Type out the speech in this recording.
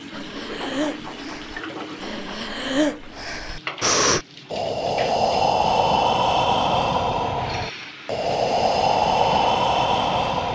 (no speech)